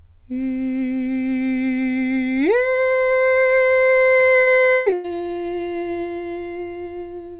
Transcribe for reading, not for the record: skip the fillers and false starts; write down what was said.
(no speech)